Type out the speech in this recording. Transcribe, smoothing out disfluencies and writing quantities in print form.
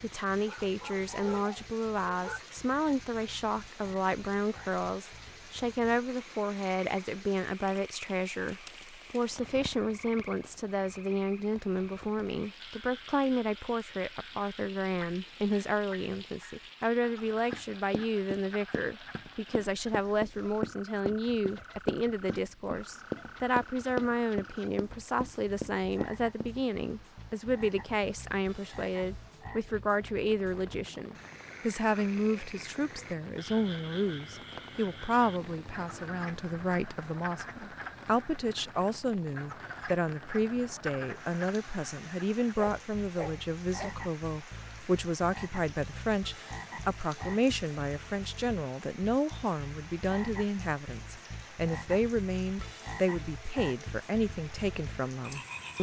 with tiny features and large blue eyes, smiling through a shock of light brown curls, shaken over the forehead as it bent above its treasure, bore sufficient resemblance to those of the young gentleman before me to proclaim it a portrait of Arthur Graham in his early infancy. I would rather be lectured by you than the vicar, because I should have less remorse in telling you, at the end of the discourse, that I preserve my own opinion precisely the same as at the beginning, as would be the case, I am persuaded, with regard to either logician. His having moved his troops there is only a ruse. He will probably pass around to the right of the Moskva. Alpátych also knew that on the previous day another peasant had even brought from the village of Vysokovo, which was occupied by the French, a proclamation by a French general that no harm would be done to the inhabitants, and if they remained, they would be paid for anything taken from them.